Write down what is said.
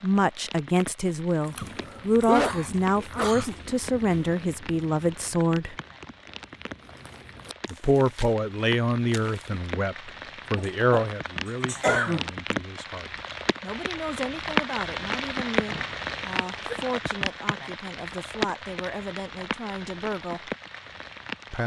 Much against his will, Rudolph was now forced to surrender his beloved sword. The poor poet lay on the earth and wept, for the arrow had really fallen into his heart. Nobody knows anything about it, not even the fortunate occupant of the flat they were evidently trying to burgle.